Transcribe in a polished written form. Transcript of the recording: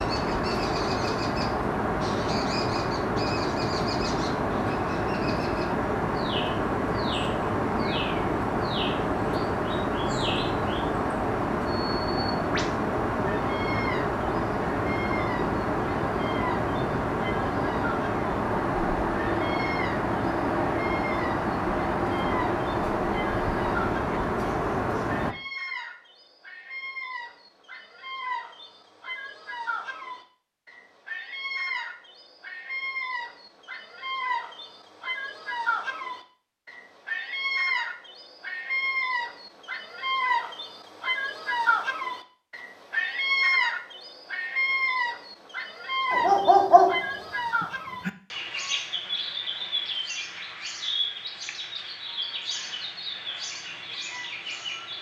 (no speech)